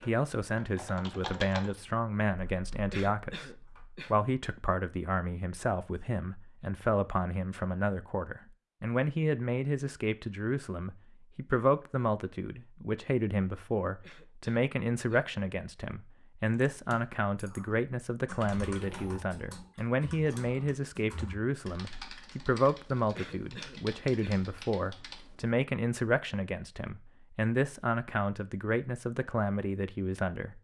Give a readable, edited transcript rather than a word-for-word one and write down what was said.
He also sent his sons with a band of strong men against Antiochus, while he took part of the army himself with him, and fell upon him from another quarter. And when he had made his escape to Jerusalem, he provoked the multitude, which hated him before, to make an insurrection against him, and this on account of the greatness of the calamity that he was under. And when he had made his escape to Jerusalem, he provoked the multitude, which hated him before, to make an insurrection against him, and this on account of the greatness of the calamity that he was under.